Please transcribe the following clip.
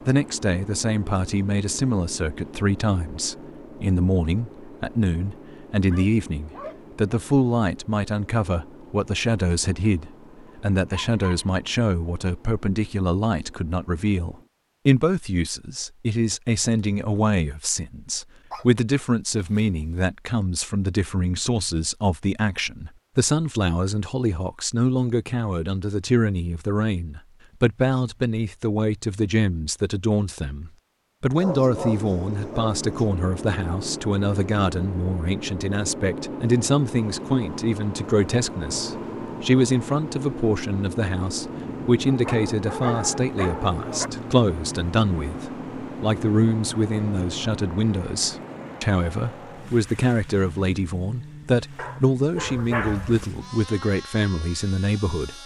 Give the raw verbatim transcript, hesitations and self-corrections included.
The next day, the same party made a similar circuit three times, in the morning, at noon, and in the evening, that the full light might uncover what the shadows had hid, and that the shadows might show what a perpendicular light could not reveal. In both uses, it is a sending away of sins, with the difference of meaning that comes from the differing sources of the action. The sunflowers and hollyhocks no longer cowered under the tyranny of the rain, but bowed beneath the weight of the gems that adorned them. But when Dorothy Vaughan had passed a corner of the house to another garden more ancient in aspect, and in some things quaint even to grotesqueness, she was in front of a portion of the house which indicated a far statelier past, closed and done with, like the rooms within those shuttered windows. However, was the character of Lady Vaughan that, although she mingled little with the great families in the neighbourhood,